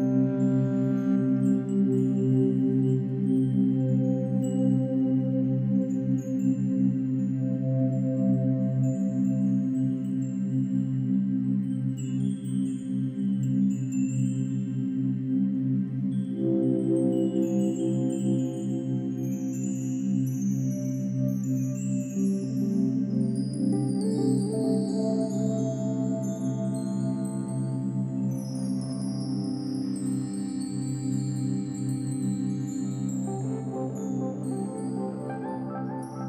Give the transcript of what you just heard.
(no speech)